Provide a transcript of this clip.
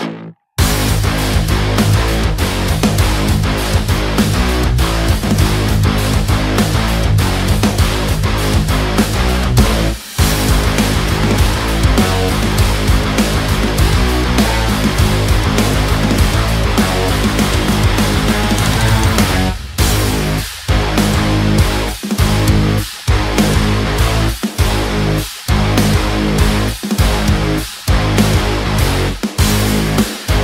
(no speech)